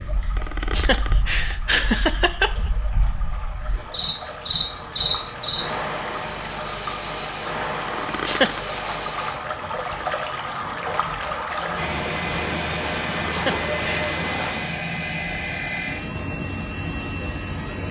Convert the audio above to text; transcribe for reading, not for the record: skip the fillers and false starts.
(no speech)